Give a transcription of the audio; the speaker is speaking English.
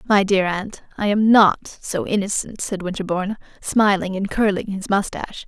"My dear aunt, I am not so innocent," said Winterbourne, smiling and curling his moustache.